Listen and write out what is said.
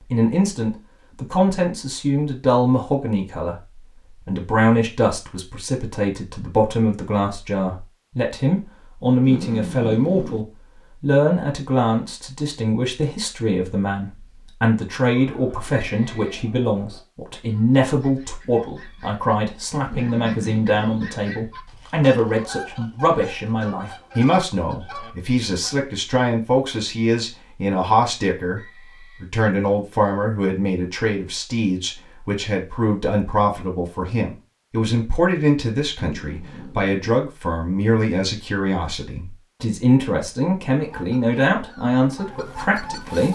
In an instant, the contents assumed a dull mahogany colour, and a brownish dust was precipitated to the bottom of the glass jar. Let him, on meeting a fellow mortal, learn at a glance to distinguish the history of the man, and the trade or profession to which he belongs. What ineffable twaddle, I cried, slapping the magazine down on the table. I never read such rubbish in my life. He must know, if he's as slick as trying folks as he is in a hoss dicker, returned an old farmer who had made a trade of steeds which had proved unprofitable for him. It was imported into this country by a drug firm merely as a curiosity. It is interesting, chemically, no doubt, I answered, but practically